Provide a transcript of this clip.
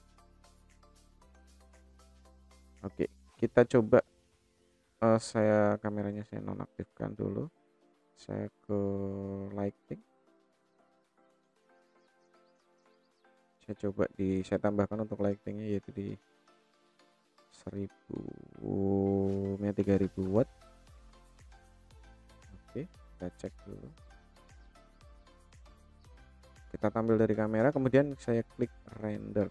Oke, kita coba kameranya saya nonaktifkan dulu. Saya ke lighting. Saya coba saya tambahkan untuk lightingnya yaitu di 3000 watt. Oke, kita cek dulu. Kita tampil dari kamera, kemudian saya klik render.